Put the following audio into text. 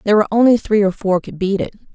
There were only 3 or 4 could beat it.